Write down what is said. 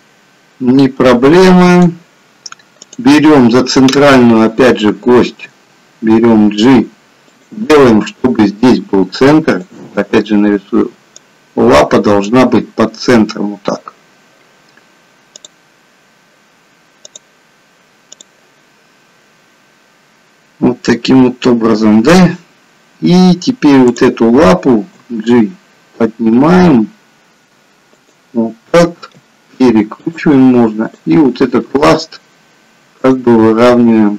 Не проблема. Берем за центральную, опять же, кость. Берем G. Делаем, чтобы здесь был центр. Опять же нарисую. Лапа должна быть под центром. Вот так. Вот таким вот образом, да? И теперь вот эту лапу G поднимаем. Вот так. Перекручиваем можно. И вот этот пласт как бы выравниваем